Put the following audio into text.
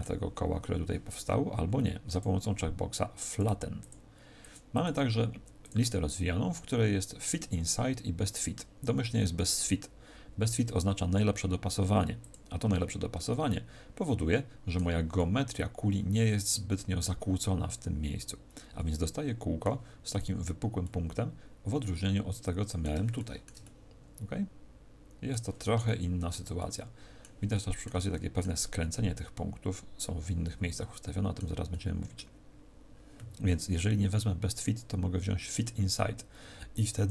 tego koła, które tutaj powstało, albo nie, za pomocą checkboxa Flatten. Mamy także listę rozwijaną, w której jest Fit Inside i Best Fit. Domyślnie jest Best Fit. Best Fit oznacza najlepsze dopasowanie, a to najlepsze dopasowanie powoduje, że moja geometria kuli nie jest zbytnio zakłócona w tym miejscu, a więc dostaję kółko z takim wypukłym punktem w odróżnieniu od tego, co miałem tutaj. Okay? Jest to trochę inna sytuacja. Widać też przy okazji takie pewne skręcenie tych punktów, są w innych miejscach ustawione, o tym zaraz będziemy mówić. Więc jeżeli nie wezmę Best Fit, to mogę wziąć Fit Inside i wtedy